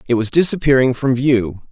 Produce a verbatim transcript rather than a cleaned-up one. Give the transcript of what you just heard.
It was disappearing from view.